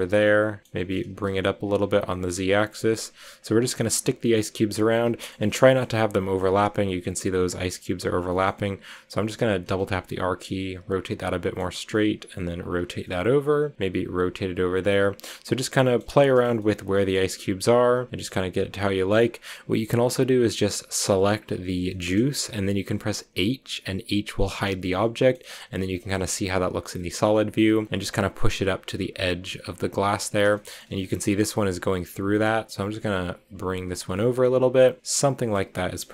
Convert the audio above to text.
there, maybe bring it up a little bit on the z-axis. So we're just going to stick the ice cubes around and try not to have them overlapping. You can see those ice cubes are overlapping. So I'm just going to double tap the R key, rotate that a bit more straight, and then rotate that over, maybe rotate it over there. So just kind of play around with where the ice cubes are and just kind of get it how you like. What you can also do is just select the juice, and then you can press H, and H will hide the object, and then you can kind of see how that looks in the solid view, and just kind of push it up to the edge of the glass there, and you can see this one is going through that. So I'm just gonna bring this one over a little bit. Something like that is